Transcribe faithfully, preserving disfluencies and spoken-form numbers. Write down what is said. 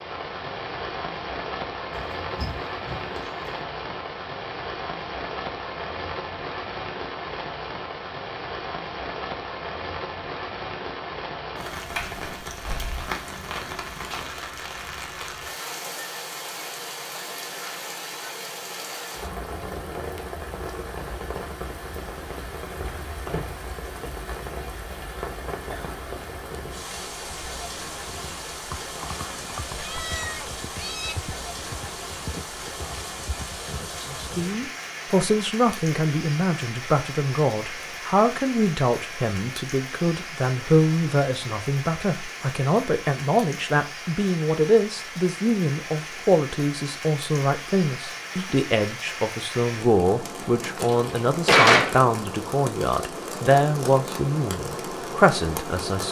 For since nothing can be imagined better than God, how can we doubt him to be good than whom there is nothing better? I cannot but acknowledge that, being what it is, this union of qualities is also right famous. The edge of the stone wall, which on another side bounded the courtyard, there was the moon, crescent as I